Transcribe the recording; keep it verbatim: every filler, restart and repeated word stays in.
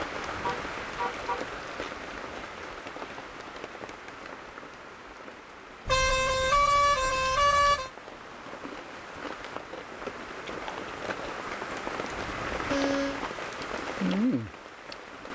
Mm.